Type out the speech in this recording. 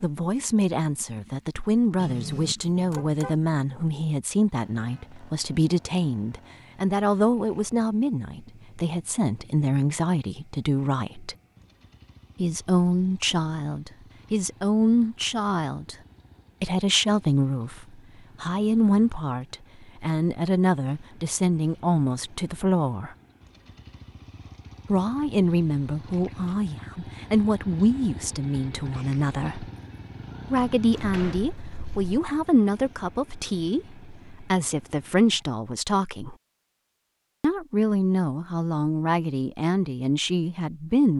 The voice made answer that the twin brothers wished to know whether the man whom he had seen that night was to be detained, and that although it was now midnight, they had sent in their anxiety to do right. His own child, his own child. It had a shelving roof, high in one part, and at another descending almost to the floor. Try and remember who I am and what we used to mean to one another. Raggedy Andy, will you have another cup of tea? As if the French doll was talking. I did not really know how long Raggedy Andy and she had been